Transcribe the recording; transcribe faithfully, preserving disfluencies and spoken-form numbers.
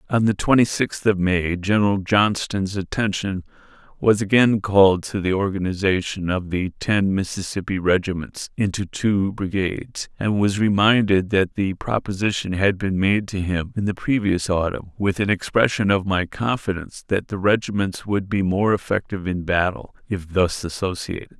On the twenty-sixth of May, General Johnston's attention was again called to the organization of the ten Mississippi regiments into two brigades, and was reminded that the proposition had been made to him in the previous autumn, with an expression of my confidence that the regiments would be more effective in battle if thus associated.